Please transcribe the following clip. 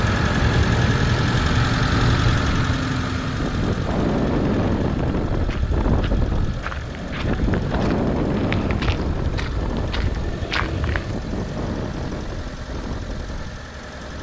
(no speech)